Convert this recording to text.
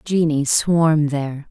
Genies swarm there.